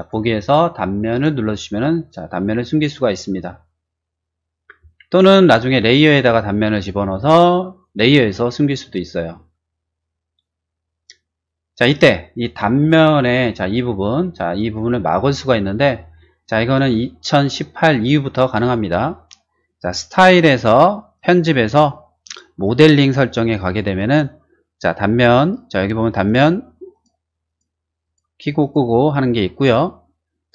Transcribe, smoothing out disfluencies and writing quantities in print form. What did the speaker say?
보기에서 단면을 눌러주시면은 자, 단면을 숨길 수가 있습니다. 또는 나중에 레이어에다가 단면을 집어넣어서 레이어에서 숨길 수도 있어요. 자, 이때 이 단면에 자, 이 부분을 막을 수가 있는데, 자, 이거는 2018 이후부터 가능합니다. 자, 스타일에서 편집에서 모델링 설정에 가게 되면은 자, 단면, 자, 여기 보면 단면 키고 끄고 하는 게 있고요.